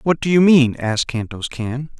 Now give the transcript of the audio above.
"What do you mean?" asked Cantos Can.